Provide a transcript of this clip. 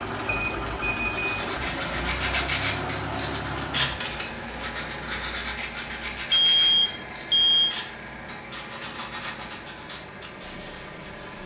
(no speech)